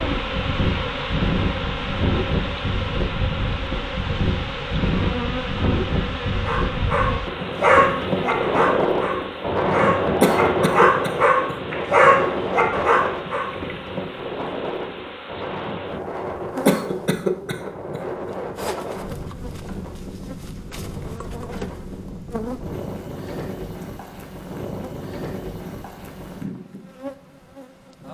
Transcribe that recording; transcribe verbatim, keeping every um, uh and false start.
(no speech)